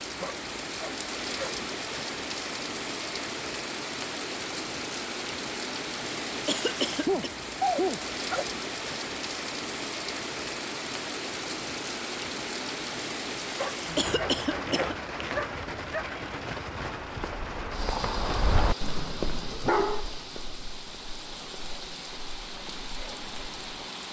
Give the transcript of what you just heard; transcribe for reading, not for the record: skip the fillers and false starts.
(no speech)